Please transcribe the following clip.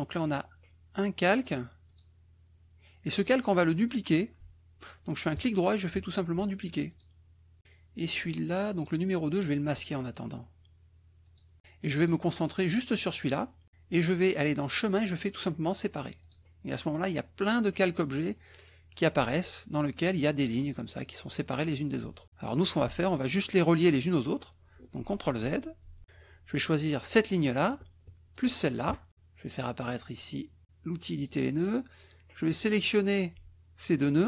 Donc là, on a un calque. Et ce calque, on va le dupliquer. Donc je fais un clic droit et je fais tout simplement dupliquer. Et celui-là, donc le numéro 2, je vais le masquer en attendant. Et je vais me concentrer juste sur celui-là. Et je vais aller dans chemin et je fais tout simplement séparer. Et à ce moment-là, il y a plein de calques objets qui apparaissent, dans lesquels il y a des lignes comme ça, qui sont séparées les unes des autres. Alors nous, ce qu'on va faire, on va juste les relier les unes aux autres. Donc CTRL Z. Je vais choisir cette ligne-là, plus celle-là. Je vais faire apparaître ici l'outil éditer les nœuds. Je vais sélectionner ces deux nœuds.